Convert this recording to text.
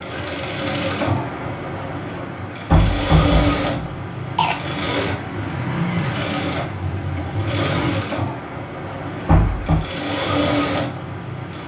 (no speech)